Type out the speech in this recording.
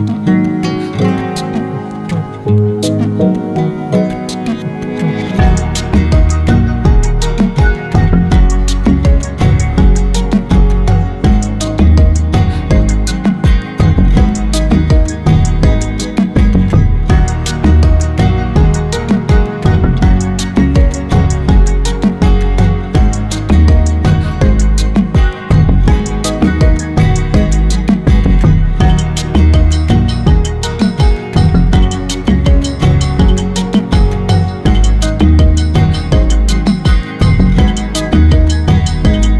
(no speech)